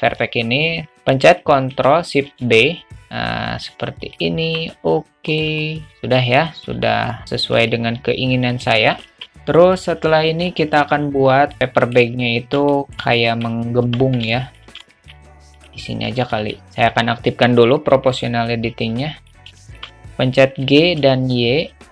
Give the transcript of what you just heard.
Vertex ini, pencet Ctrl Shift B. Nah, seperti ini. Oke, sudah ya, sudah sesuai dengan keinginan saya. Terus setelah ini kita akan buat paper bag-nya itu kayak menggembung ya. Di sini aja kali. Saya akan aktifkan dulu proportional editing-nya. Pencet G dan Y.